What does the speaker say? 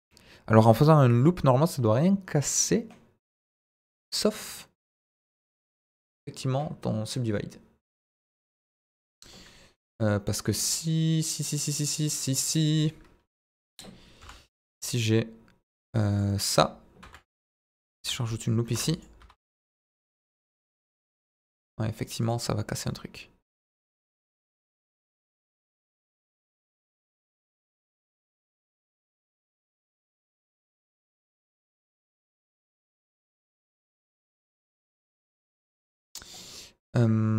Alors en faisant un loop, normalement ça doit rien casser. Sauf effectivement ton subdivide. Parce que si j'ai ça, si je rajoute une loupe ici, ouais, effectivement ça va casser un truc.